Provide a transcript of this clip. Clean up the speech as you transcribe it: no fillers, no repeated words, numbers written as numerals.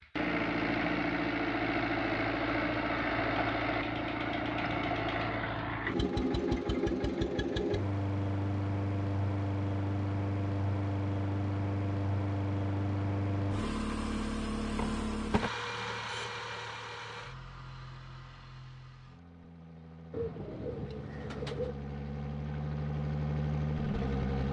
(no speech)